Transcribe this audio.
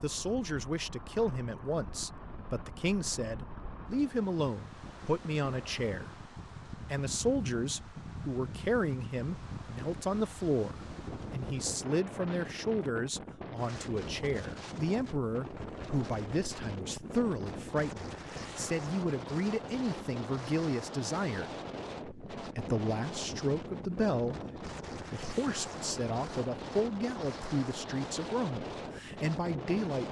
The soldiers wished to kill him at once, but the king said, "Leave him alone, put me on a chair." And the soldiers who were carrying him knelt on the floor, and he slid from their shoulders onto a chair. The emperor, who by this time was thoroughly frightened, said he would agree to anything Virgilius desired. At the last stroke of the bell, the horse would set off at a full gallop through the streets of Rome, and by daylight